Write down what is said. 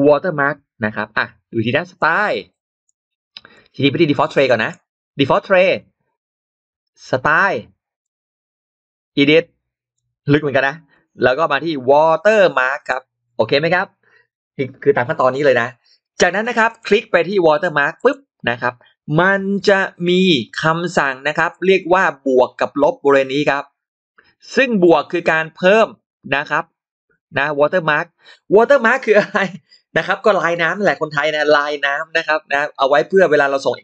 watermark นะครับดูที่ด้านสไตล์ทีนี้ไปที่ default tray ก่อนนะ default tray สไตล์ edit ลึกเหมือนกันนะแล้วก็มาที่ watermark ครับโอเคไหมครับนี่คือตามขั้นตอนนี้เลยนะจากนั้นนะครับคลิกไปที่ watermark ปุ๊บนะครับมันจะมีคำสั่งนะครับเรียกว่าบวกกับลบบริเวณนี้ครับซึ่งบวกคือการเพิ่มนะครับwatermarkคืออะไรนะครับก็ลายน้ำนั่นแหละคนไทยนะลายน้ำนะครับเอาไว้เพื่อเวลาเราส่ง